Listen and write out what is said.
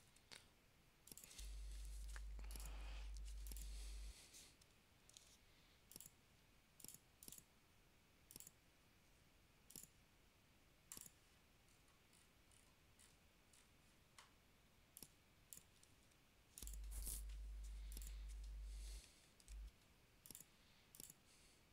(no speech)